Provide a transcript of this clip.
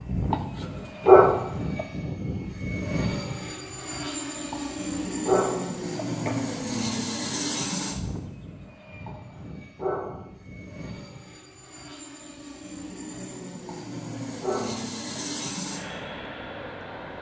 (no speech)